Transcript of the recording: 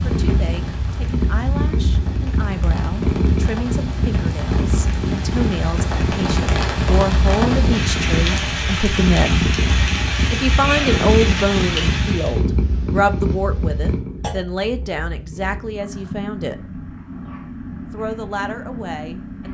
For toothache, take an eyelash, an eyebrow, trimmings of fingernails, and toenails of a patient, bore a hole in the beech tree, and put them in. If you find an old bone in the field, rub the wart with it, then lay it down exactly as you found it. Throw the latter away